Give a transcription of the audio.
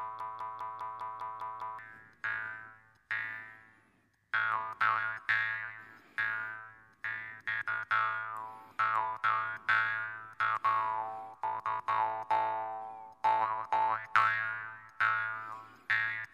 (no speech)